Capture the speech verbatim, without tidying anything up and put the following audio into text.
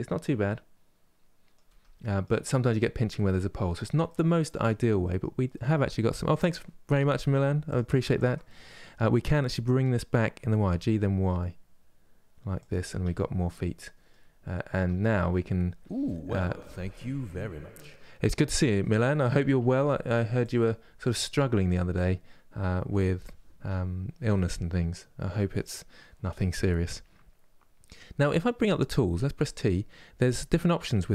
It's not too bad. Uh, but sometimes you get pinching where there's a pole, so it's not the most ideal way, but we have actually got some... Oh, thanks very much, Milan. I appreciate that. Uh, we can actually bring this back in the Y, G then Y, like this, and we've got more feet. Uh, and now we can... Ooh, well, uh, thank you very much. It's good to see you, Milan. I hope you're well. I, I heard you were sort of struggling the other day uh, with um, illness and things. I hope it's nothing serious. Now, if I bring up the tools, let's press T, there's different options with